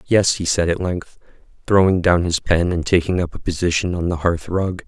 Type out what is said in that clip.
"Yes," he said at length, throwing down his pen and taking up a position on the hearth rug.